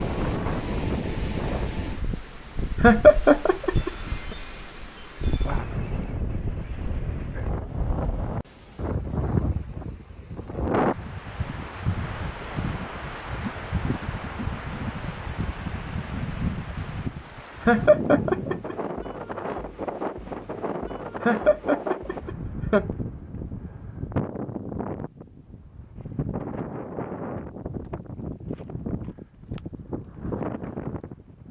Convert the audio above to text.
(no speech)